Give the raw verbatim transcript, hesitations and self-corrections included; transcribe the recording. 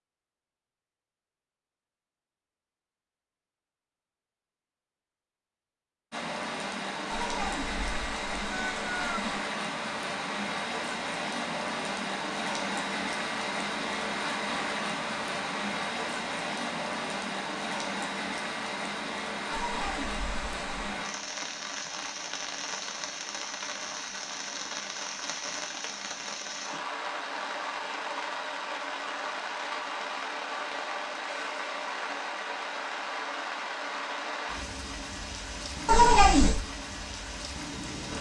(no speech)